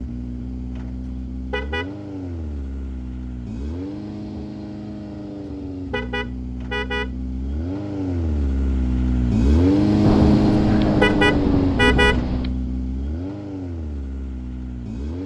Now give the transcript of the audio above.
(no speech)